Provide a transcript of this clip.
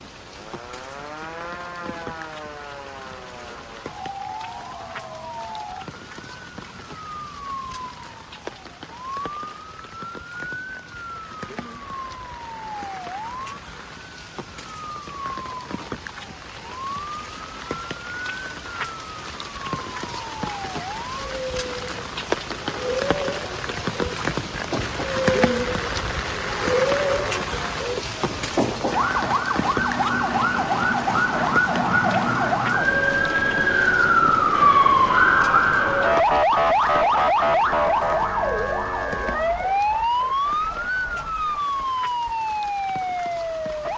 (no speech)